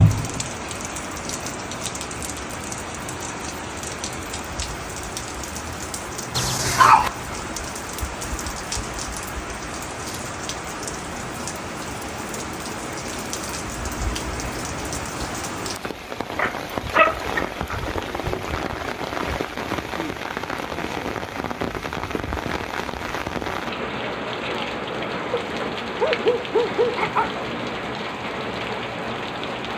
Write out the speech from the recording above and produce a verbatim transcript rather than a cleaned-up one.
Woo!